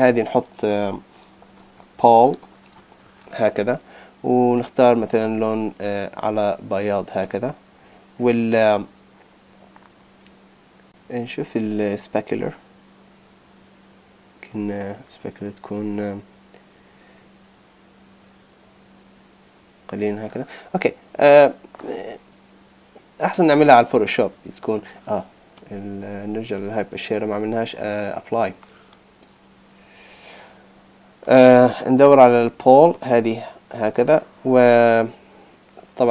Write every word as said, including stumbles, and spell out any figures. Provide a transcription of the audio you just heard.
هذه نحط بول هكذا، ونختار مثلا لون على بياض هكذا. وال نشوف السباكولر، يمكن سباكولر تكون قليل هكذا. اوكي احسن نعملها على الفوتوشوب تكون اه نرجع للهايبر شير، ما عملناش ابلاي. آه ندور على البول هذه هكذا، وطبعا